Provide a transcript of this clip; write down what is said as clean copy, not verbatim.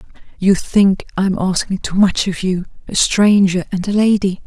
You think I'm asking too much of you, a stranger and a lady.